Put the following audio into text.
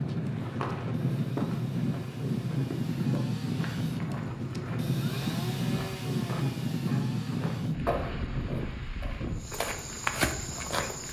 (no speech)